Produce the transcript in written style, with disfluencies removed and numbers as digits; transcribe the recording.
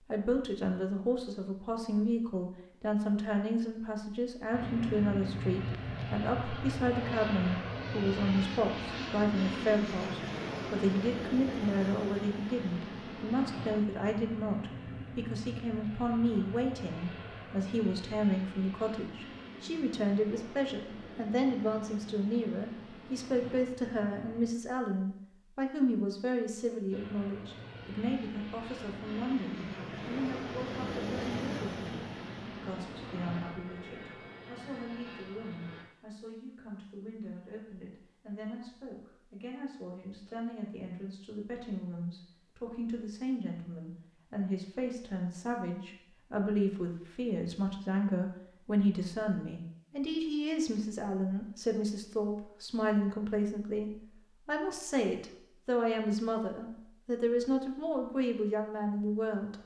I built it under the horses of a passing vehicle, down some turnings and passages, out into another street, and up beside a cabman who was on his box, driving a fare cart. Whether he did commit the murder or whether he didn't, he must know that I did not, because he came upon me waiting as he was tearing from the cottage. She returned it with pleasure, and then advancing still nearer, he spoke both to her and Mrs. Allen, by whom he was very civilly acknowledged. It may be that officer from London. Gasped the unhappy Richard. I saw her leave the room. I saw you come to the window and open it, and then I spoke. Again I saw him standing at the entrance to the betting rooms, talking to the same gentleman, and his face turned savage, I believe with fear as much as anger, when he discerned me. Indeed he is, Mrs. Allen, said Mrs. Thorpe, smiling complacently. I must say it, though I am his mother, that there is not a more agreeable young man in the world.